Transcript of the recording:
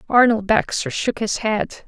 Arnold Baxter shook his head.